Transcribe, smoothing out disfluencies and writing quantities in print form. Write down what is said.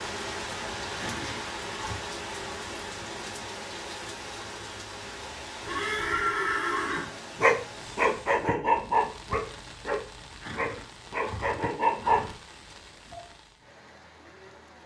(no speech)